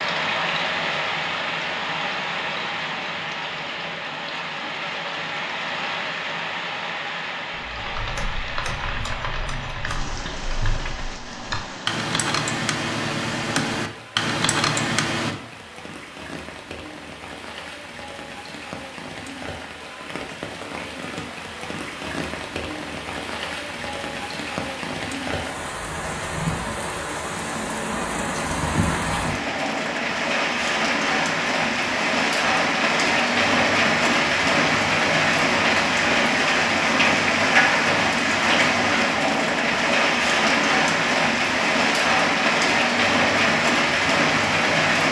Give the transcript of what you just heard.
(no speech)